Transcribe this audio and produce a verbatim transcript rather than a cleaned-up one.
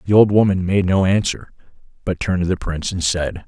The old woman made no answer, but turned to the prince and said,